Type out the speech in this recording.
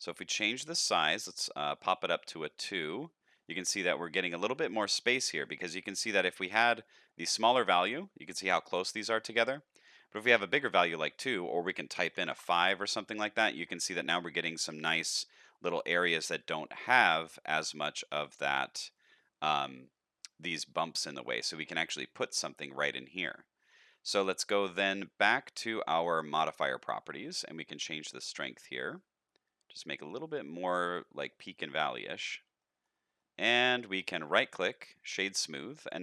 So if we change the size, let's pop it up to a 2. You can see that we're getting a little bit more space here, because you can see that if we had the smaller value, you can see how close these are together. But if we have a bigger value like 2, or we can type in a 5 or something like that, you can see that now we're getting some nice little areas that don't have as much of that, these bumps in the way. So we can actually put something right in here. So let's go then back to our modifier properties, and we can change the strength here. Just make a little bit more like peak and valley-ish. And we can right click, shade smooth, and